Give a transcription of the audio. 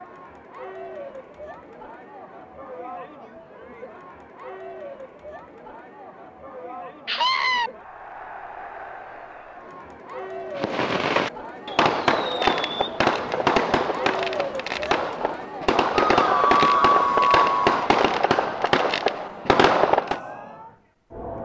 (no speech)